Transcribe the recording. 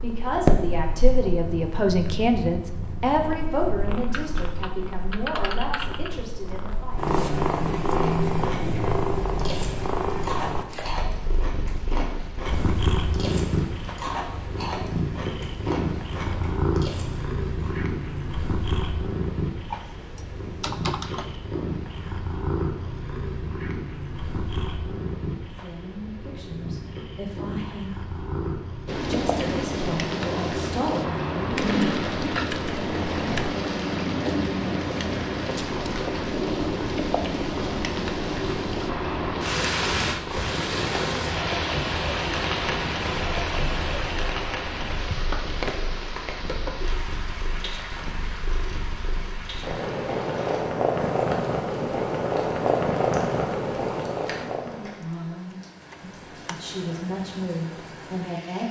Because of the activity of the opposing candidates, every voter in the district had become more or less interested in the fight. Framing pictures. If I had... Just at this point, a stalwart figure emerged. She was much moved and had